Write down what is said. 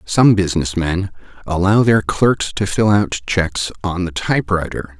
Some businessmen allow their clerks to fill out checks on the typewriter.